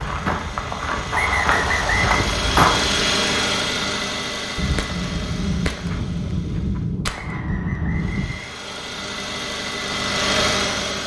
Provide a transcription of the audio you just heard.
(no speech)